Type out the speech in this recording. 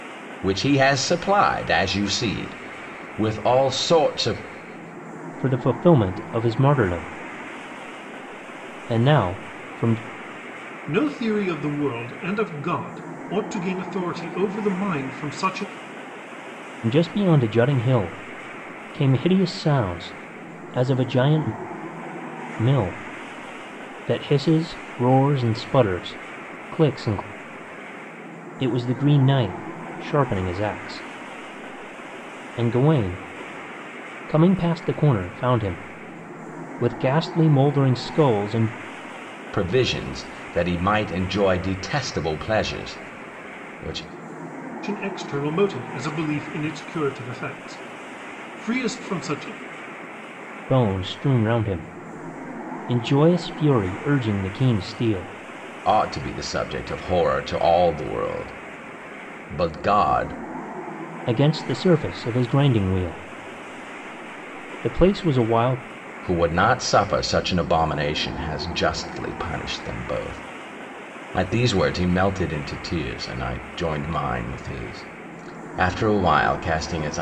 which he has supplied, as you see, with all sorts of... for the fulfillment of his martyrdom. And now, from... No theory of the world and of God ought to gain authority over the mind from such a... And just beyond a jutting hill came hideous sounds, as of a giant mill, that hisses, roars, and sputters, clicks and... It was the Green Knight, sharpening his axe. And Gawain, coming past the corner, found him, with ghastly mouldering skulls and provisions that he might enjoy detestable pleasures, which... An external motive as a belief in its curative effects. Freest from such... Bones strewn round him, in joyous fury urging the keen steel. Ought to be the subject of horror to all the world. But God... Against the surface of his grinding wheel. The place was a wild... Who would not suffer such an abomination has justly punished them both. At these words he melted into tears, and I joined mine with his. After a while, casting his